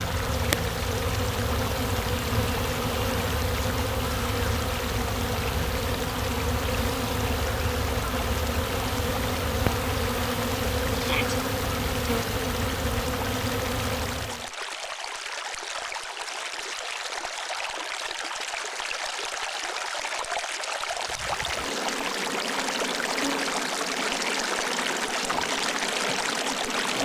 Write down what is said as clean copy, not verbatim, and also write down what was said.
(no speech)